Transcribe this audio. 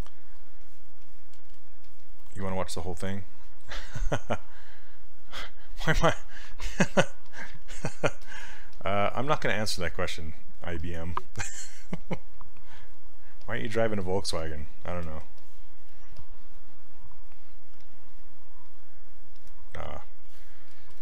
You want to watch the whole thing? Why am I? I'm not going to answer that question, IBM. Why aren't you driving a Volkswagen? I don't know.